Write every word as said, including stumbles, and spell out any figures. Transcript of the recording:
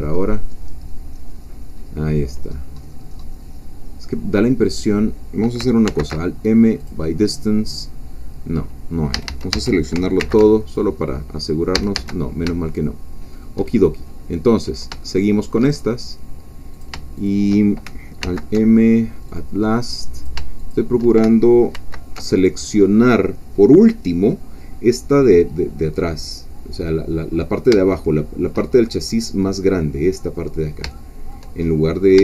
Ahora, ahí está. Es que da la impresión. Vamos a hacer una cosa, Alt M by distance. No, no hay. Vamos a seleccionarlo todo solo para asegurarnos. No, menos mal que no. Okidoki. Entonces, seguimos con estas. Y Alt M, at last. Estoy procurando seleccionar por último esta de, de, de atrás. O sea, la, la, la parte de abajo, la, la parte del chasis más grande, esta parte de acá. En lugar de